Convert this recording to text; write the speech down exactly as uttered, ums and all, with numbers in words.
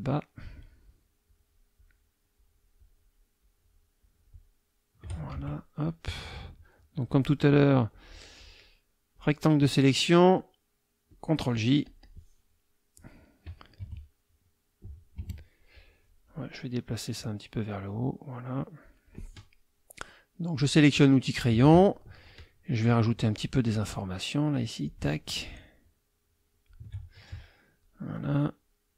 bas. Voilà, hop. Donc comme tout à l'heure, rectangle de sélection, contrôle J. Ouais, je vais déplacer ça un petit peu vers le haut, voilà. Donc je sélectionne l'outil crayon, et je vais rajouter un petit peu des informations, là ici, tac. Voilà.